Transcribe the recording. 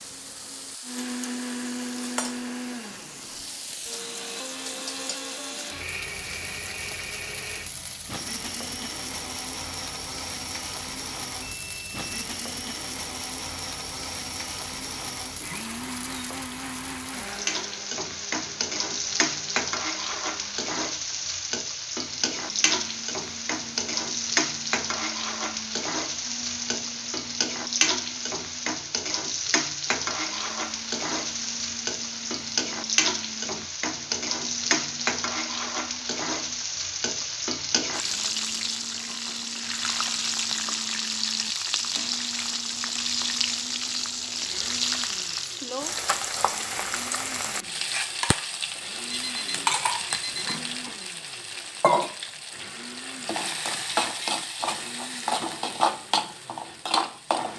(no speech)